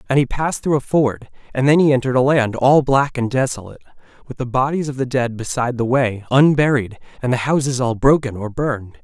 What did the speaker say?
And he passed through a ford, and then he entered a land all black and desolate, with the bodies of the dead beside the way, unburied, and the houses all broken or burned.